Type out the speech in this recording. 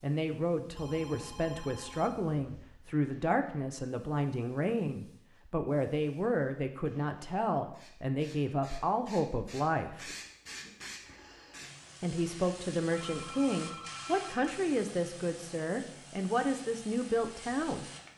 and they rode till they were spent with struggling through the darkness and the blinding rain. But where they were, they could not tell, and they gave up all hope of life. And he spoke to the merchant king, "What country is this, good sir, and what is this new built town?"